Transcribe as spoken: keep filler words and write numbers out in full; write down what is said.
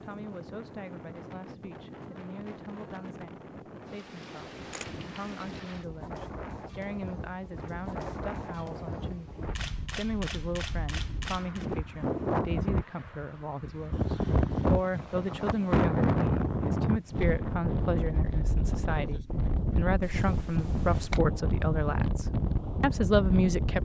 Tommy was so staggered by this last speech that he nearly tumbled down the bank, but saved himself, and hung onto the window ledge, staring in with eyes as round as a stuffed owl's on the chimney-piece. Jimmy was his little friend, Tommy his patron, Daisy the comforter of all his woes. For, though the children were younger than he, his timid spirit found a pleasure in their innocent society, and rather shrunk from the rough sports of the elder lads. Perhaps his love of music kept